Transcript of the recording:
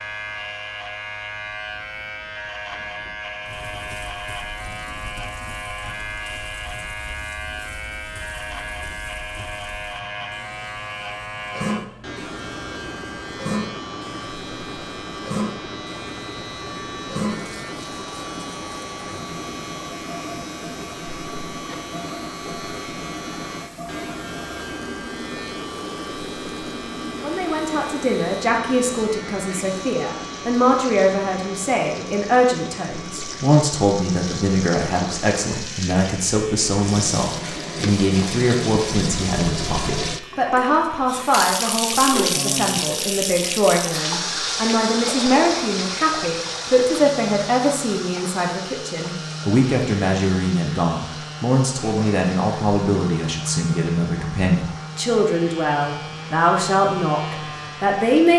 Out to dinner, Jackie escorted cousin Sophia, and Marjorie overheard him saying, in urgent tones, "Lawrence told me that the vinegar I had was excellent, and that I could soak the stone myself, and he gave me 3 or 4 flints he had in his pocket." But by 5:30, the whole family was assembled in the big drawing room, and neither Mrs. Merrifield nor Cathy looked as if they had ever seen the inside of a kitchen. A week after Marjorie had gone, Lawrence told me that in all probability I should soon get another companion. "Children dwell, thou shalt knock, that they may